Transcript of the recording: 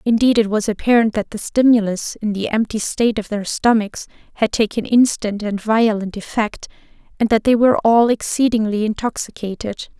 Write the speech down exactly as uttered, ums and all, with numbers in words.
Indeed, it was apparent that the stimulus, in the empty state of their stomachs, had taken instant and violent effect, and that they were all exceedingly intoxicated.